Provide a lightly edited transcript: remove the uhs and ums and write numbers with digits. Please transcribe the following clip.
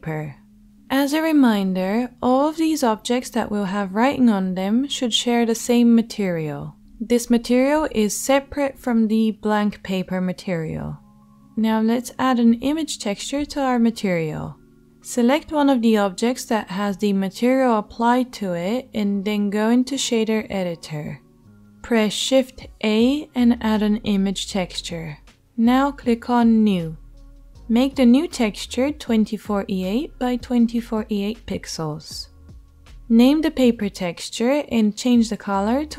paper. As a reminder, all of these objects that will have writing on them should share the same material. This material is separate from the blank paper material. Now let's add an image texture to our material. Select one of the objects that has the material applied to it and then go into Shader Editor. Press Shift A and add an image texture. Now click on New. Make the new texture 2048 by 2048 pixels. Name the paper texture and change the color to